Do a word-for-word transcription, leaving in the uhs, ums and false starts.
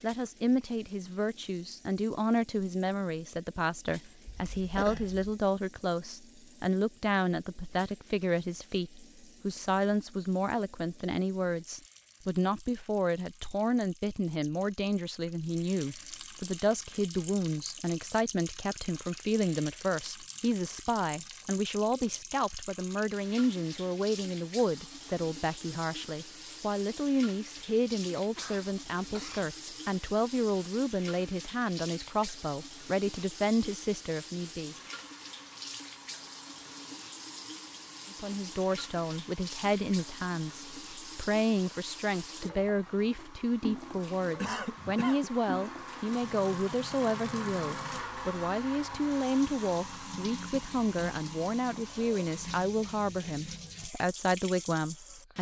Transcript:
"Let us imitate his virtues and do honour to his memory," said the pastor, as he held his little daughter close, and looked down at the pathetic figure at his feet, whose silence was more eloquent than any words, but not before it had torn and bitten him more dangerously than he knew, for the dusk hid the wounds, and excitement kept him from feeling them at first. "He's a spy, and we shall all be scalped by the murdering Injuns who are waiting in the wood," said old Becky harshly, while little Eunice hid in the old servant's ample skirts, and twelve-year-old Reuben laid his hand on his crossbow, ready to defend his sister if need be. On his doorstone, with his head in his hands, praying for strength to bear a grief too deep for words. When he is well, he may go whithersoever he will, but while he is too lame to walk, weak with hunger, and worn out with weariness, I will harbour him outside the wigwam,